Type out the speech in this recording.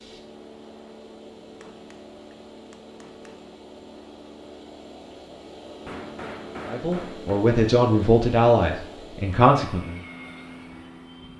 Or with its own revolted allies, and consequently